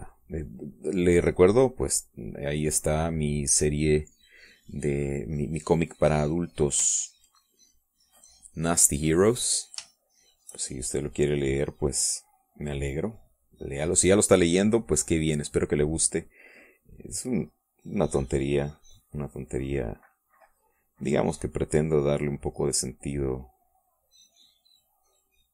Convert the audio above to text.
le recuerdo, pues ahí está mi serie de mi cómic para adultos, Nasty Heroes. Si usted lo quiere leer, pues me alegro. Léalo. Si ya lo está leyendo, pues qué bien, espero que le guste. Es una tontería. Digamos que pretendo darle un poco de sentido